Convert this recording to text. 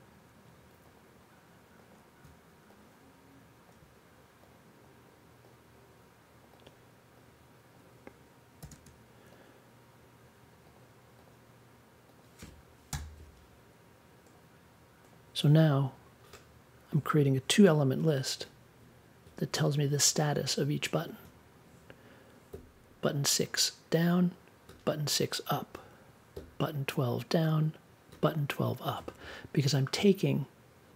So now I'm creating a 2-element list that tells me the status of each button. Button 6 down, button 6 up, button 12 down, button 12 up, because I'm taking